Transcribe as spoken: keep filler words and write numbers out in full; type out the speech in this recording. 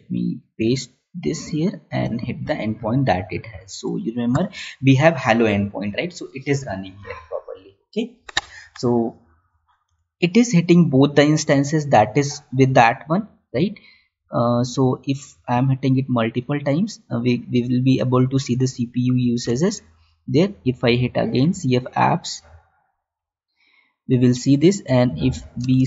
me paste this here and hit the endpoint that it has. So you remember we have hello endpoint, right? So it is running here properly. Okay, so it is hitting both the instances, that is with that one, right? Uh, so if I am hitting it multiple times, uh, we, we will be able to see the C P U usages there. If I hit again C F apps, we will see this, and if we